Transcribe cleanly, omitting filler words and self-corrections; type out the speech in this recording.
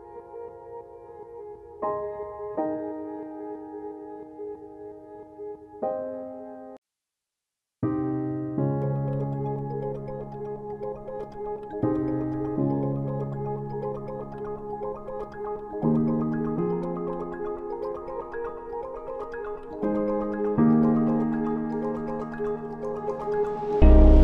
(no speech)